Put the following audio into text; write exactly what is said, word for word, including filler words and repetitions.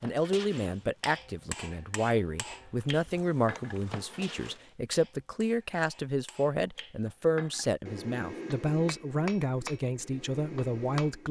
an elderly man but active-looking and wiry, with nothing remarkable in his features except the clear cast of his forehead and the firm set of his mouth. The bells rang out against each other with a wild